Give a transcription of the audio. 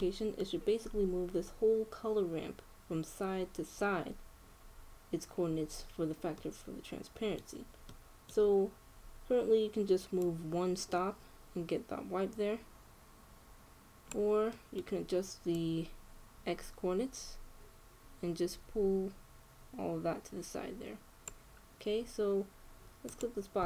it should basically move this whole color ramp from side to side, its coordinates for the factor for the transparency. So currently you can just move one stop and get that wipe there, or you can adjust the X coordinates and just pull all of that to the side there. Okay, so let's click this box